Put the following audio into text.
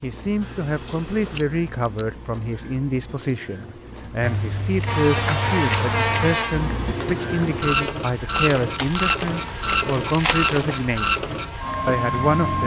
He seemed to have completely recovered from his indisposition, and his features assumed an expression which indicated either careless indifference or complete resignation. I had one of